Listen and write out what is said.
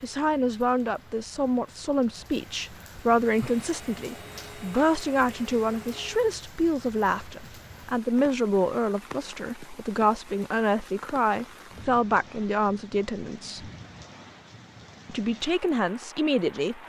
His Highness wound up this somewhat solemn speech rather inconsistently, bursting out into one of his shrillest peals of laughter, and the miserable Earl of Gloucester, with a gasping, unearthly cry, fell back in the arms of the attendants, to be taken hence immediately